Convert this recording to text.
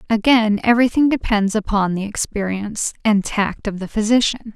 Again, everything depends upon the experience and tact of the physician.